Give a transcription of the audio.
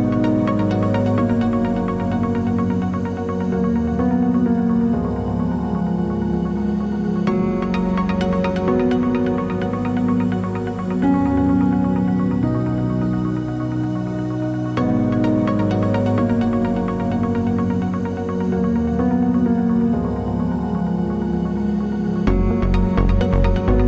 (no speech)